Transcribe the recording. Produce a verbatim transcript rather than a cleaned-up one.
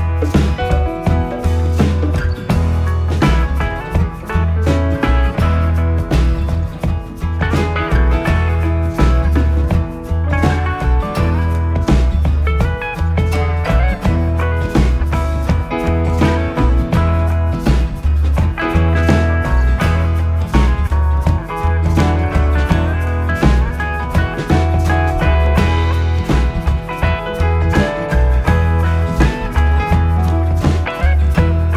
(no speech)